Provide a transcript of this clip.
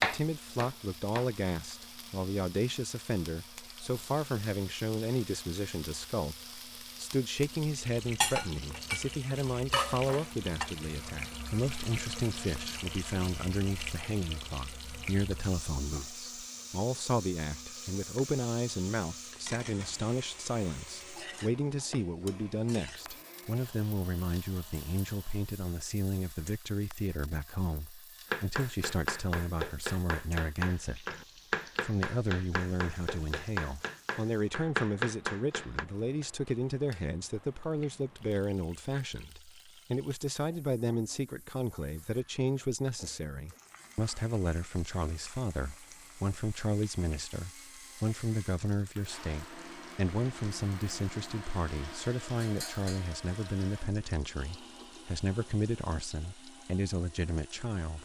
The timid flock looked all aghast, while the audacious offender, so far from having shown any disposition to skulk, stood shaking his head and threatening, as if he had a mind to follow up the dastardly attack. The most interesting fish will be found underneath the hanging clock, near the telephone booths. All saw the act, and with open eyes and mouth, sat in astonished silence, waiting to see what would be done next. One of them will remind you of the angel painted on the ceiling of the Victory Theater back home, until she starts telling about her summer at Narragansett. From the other, you will learn how to inhale. On their return from a visit to Richmond, the ladies took it into their heads that the parlors looked bare and old-fashioned, and it was decided by them in secret conclave that a change was necessary. Must have a letter from Charlie's father, one from Charlie's minister, one from the governor of your state, and one from some disinterested party certifying that Charlie has never been in the penitentiary, has never committed arson, and is a legitimate child.